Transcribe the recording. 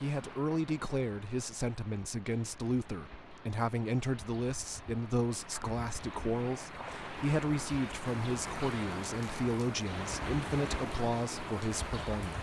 He had early declared his sentiments against Luther, and having entered the lists in those scholastic quarrels, he had received from his courtiers and theologians infinite applause for his performance.